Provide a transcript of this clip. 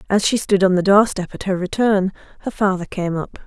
As she stood on the doorstep at her return, her father came up.